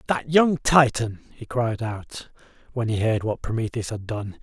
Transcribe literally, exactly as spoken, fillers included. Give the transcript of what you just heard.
"That young Titan!" he cried out, when he heard what Prometheus had done.